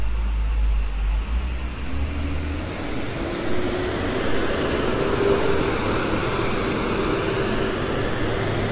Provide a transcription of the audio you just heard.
(no speech)